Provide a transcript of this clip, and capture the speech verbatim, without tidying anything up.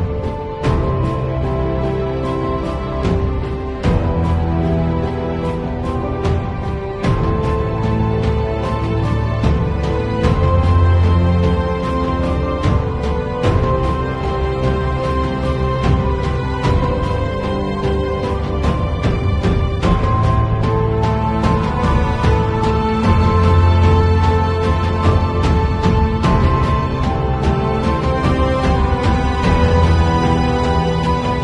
(no speech)